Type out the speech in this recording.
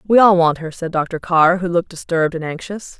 "We all want her," said Dr. Carr, who looked disturbed and anxious.